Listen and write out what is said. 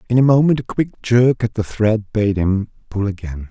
In a moment, a quick jerk at the thread bade him pull again.